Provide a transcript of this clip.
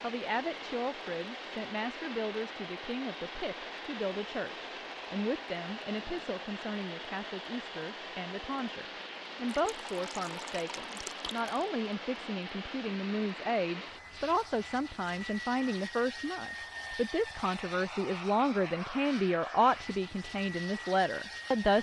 While the abbot Ceolfrid sent master builders to the king of the Picts to build a church, and with them an epistle concerning the Catholic Easter and the tonsure. And both sources are mistaken, not only in fixing and computing the moon's age, but also sometimes in finding the first month. But this controversy is longer than can be or ought to be contained in this letter. Thus